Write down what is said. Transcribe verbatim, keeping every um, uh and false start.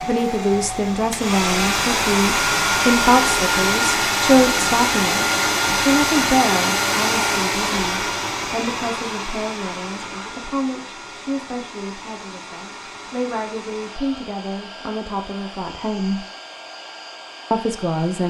company to boost their dressing gowns for feet, in felt slippers, showed stockings. There was nothing there, honestly Disney, and because of the pale letters, upon which she especially titled herself, lay raggedly pinned together on the top of her flat head. Office gloves and